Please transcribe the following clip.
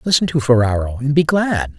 Listen to Ferraro and be glad.